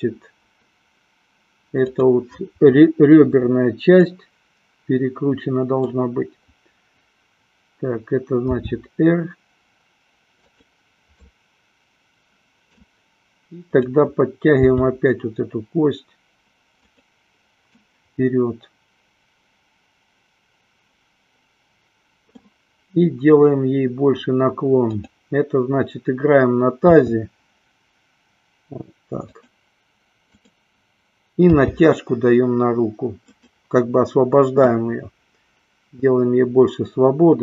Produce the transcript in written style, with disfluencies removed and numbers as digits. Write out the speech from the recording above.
Это вот реберная часть перекручена должна быть. Так, это значит R. И тогда подтягиваем опять вот эту кость вперед. И делаем ей больше наклон. Это значит играем на тазе. Вот так. И натяжку даем на руку. Как бы освобождаем ее. Делаем ей больше свободы.